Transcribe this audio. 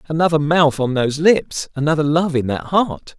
another mouth on those lips, another love in that heart.